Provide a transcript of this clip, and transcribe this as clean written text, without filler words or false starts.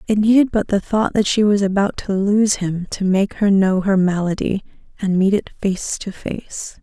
It needed but the thought that she was about to lose him to make her know her malady and meet it face to face.